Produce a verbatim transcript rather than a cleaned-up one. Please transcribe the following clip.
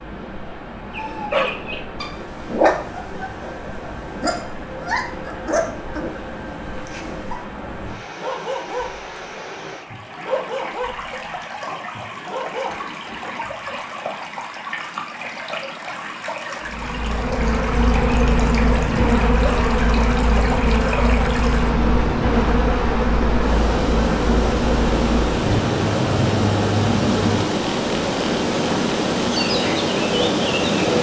(no speech)